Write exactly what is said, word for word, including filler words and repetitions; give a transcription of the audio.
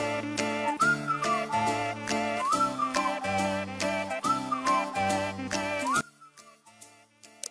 (no speech)